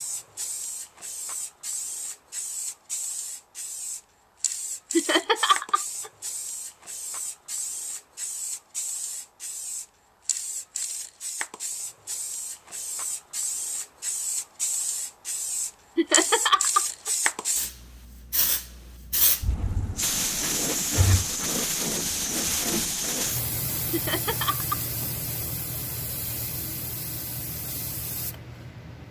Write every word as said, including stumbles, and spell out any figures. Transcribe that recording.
(no speech)